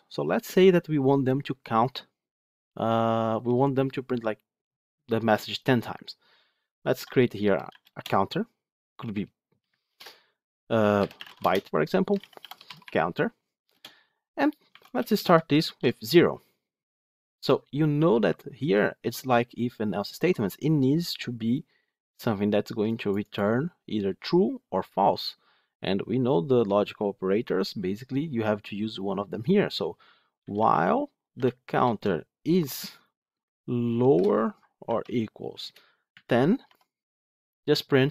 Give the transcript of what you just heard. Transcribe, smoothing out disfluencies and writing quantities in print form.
So let's say that we want them to count, we want them to print like the message 10 times. Let's create here a counter. Could be byte, for example, counter. And let's start this with 0. So you know that here it's like if and else statements. It needs to be something that's going to return either true or false. And we know the logical operators, basically you have to use one of them here. So while the counter is lower or equals 10, just print